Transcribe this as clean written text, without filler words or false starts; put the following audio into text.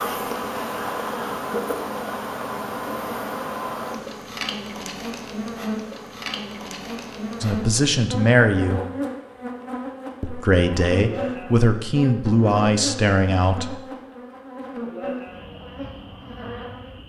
In a position to marry you. Gray Day, with her keen blue eyes staring out.